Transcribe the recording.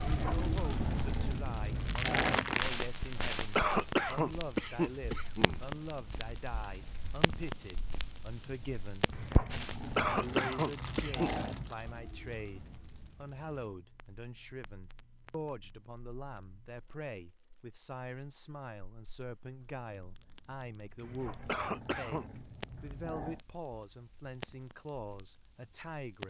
With no hope to lie, unloved or yet in heaven. Unloved I live, unloved I die, unpitied, unforgiven. A razoured shade I ply my trade, unhallowed and unshriven. Gorged upon the lamb, their prey, with siren's smile and serpent guile, I make the wolf pay. With velvet paws and flensing claws, a tigress